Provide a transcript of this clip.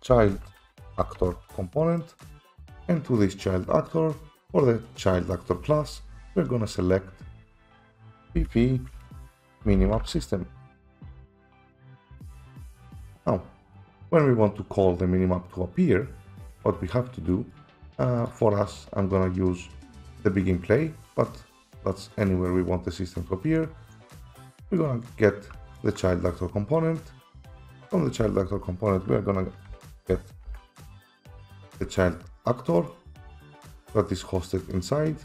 child actor component, and to this child actor, for the child actor class, we're gonna select PP Minimap System. Now, when we want to call the minimap to appear, what we have to do, for us, I'm gonna use the begin play, but that's anywhere we want the system to appear. We're gonna get the child actor component. From the child actor component, we're gonna get the child actor that is hosted inside.